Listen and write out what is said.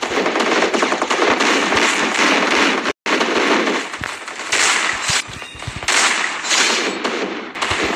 (no speech)